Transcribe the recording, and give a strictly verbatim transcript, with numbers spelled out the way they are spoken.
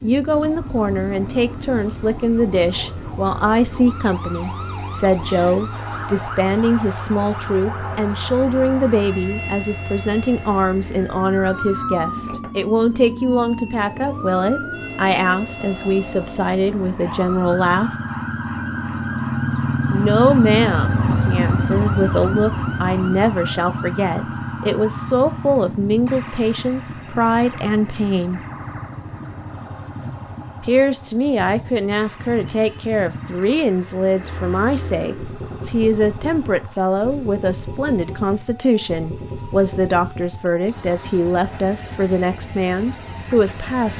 You go in the corner and take turns licking the dish while I see company," said Joe, disbanding his small troop and shouldering the baby as if presenting arms in honor of his guest. "It won't take you long to pack up, will it?" I asked as we subsided with a general laugh. "No, ma'am," he answered with a look I never shall forget. It was so full of mingled patience, pride, and pain. "'Pears to me I couldn't ask her to take care of three invalids for my sake. He is a temperate fellow with a splendid constitution," was the doctor's verdict as he left us for the next man, who was past